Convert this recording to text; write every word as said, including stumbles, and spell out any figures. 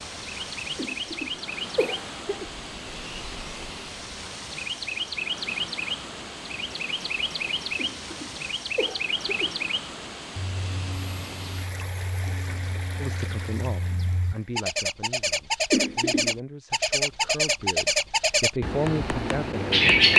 Was to cut them off and be like Japanese ones. New Zealanders have short curled beards, yet they formally cut that in